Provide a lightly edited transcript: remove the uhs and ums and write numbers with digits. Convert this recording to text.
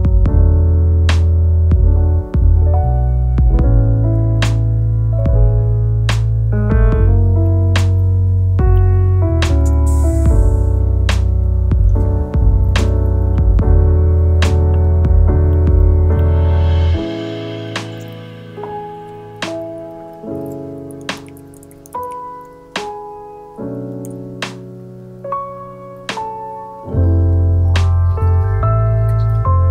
(no speech)